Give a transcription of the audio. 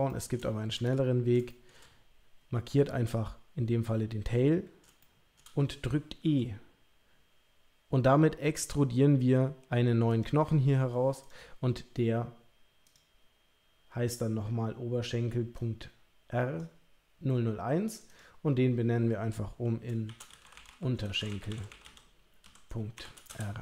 Es gibt aber einen schnelleren Weg. Markiert einfach in dem Falle den Tail und drückt E. Und damit extrudieren wir einen neuen Knochen hier heraus und der heißt dann nochmal Oberschenkel.R001 und den benennen wir einfach um in Unterschenkel.R.